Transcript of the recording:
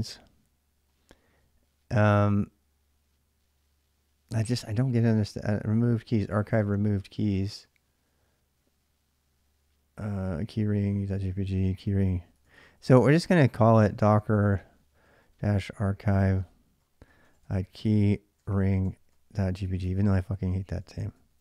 I don't get understand. Removed keys, archive removed keys. Keyring, .jpg, keyring. So we're just going to call it docker-archive keyring.jpg, even though I fucking hate that name.